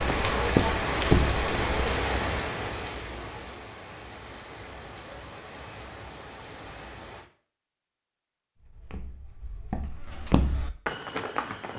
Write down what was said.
(no speech)